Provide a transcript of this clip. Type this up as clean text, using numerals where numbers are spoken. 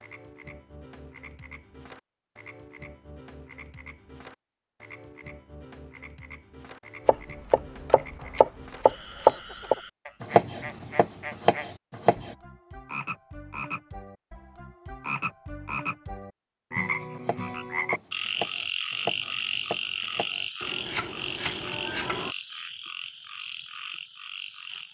(no speech)